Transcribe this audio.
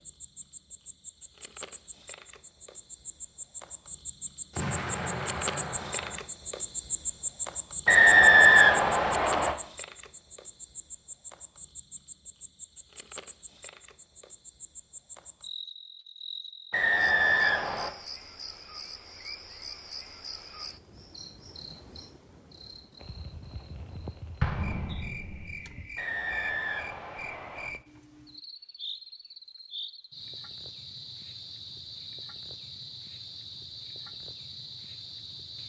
(no speech)